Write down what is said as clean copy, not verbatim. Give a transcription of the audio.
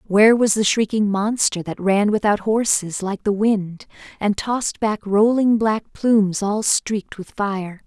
Where was the shrieking monster that ran without horses like the wind, and tossed back rolling black plumes all streaked with fire?